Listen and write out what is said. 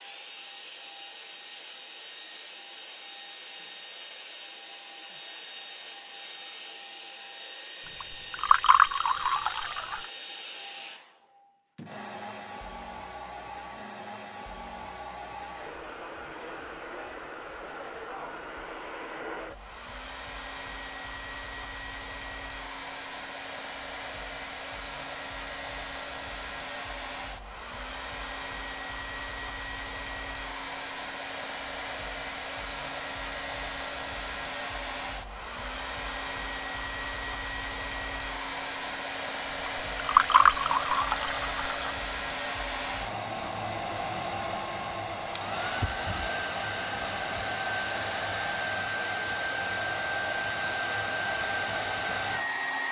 (no speech)